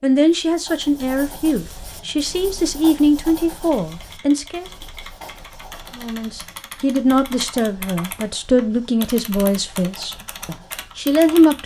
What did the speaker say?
And then she has such an air of youth. She seems this evening 24, and scarce moments. He did not disturb her, but stood looking at his boy's face. She led him up